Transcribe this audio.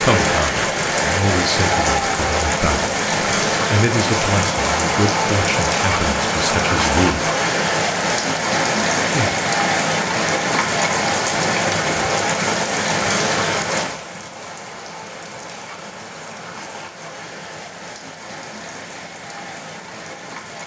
Sometimes, I'm always sensible to what I've done, and it is a blessing when good fortune happens to such as you.